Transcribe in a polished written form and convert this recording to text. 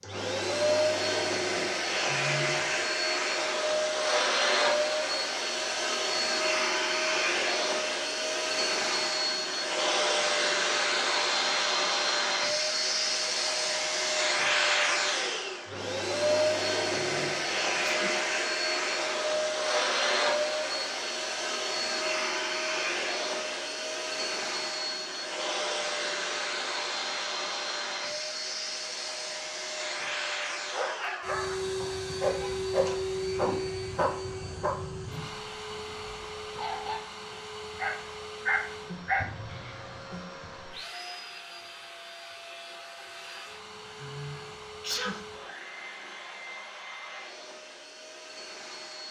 (no speech)